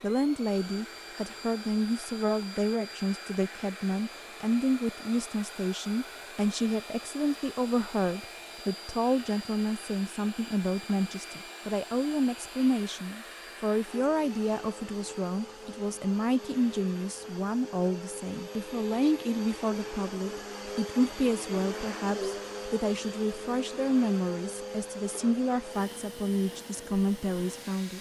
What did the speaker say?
The landlady had heard them give several directions to the cabman, ending with Euston Station, and she had accidentally overheard the tall gentleman saying something about Manchester. But I owe you an explanation, for if your idea of it was wrong, it was a mighty ingenious one all the same. Before laying it before the public, it would be as well, perhaps, that I should refresh their memories as to the singular facts upon which this commentary is founded.